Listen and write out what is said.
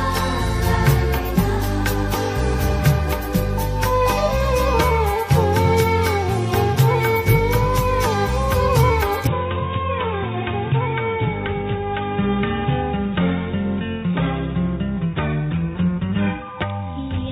(no speech)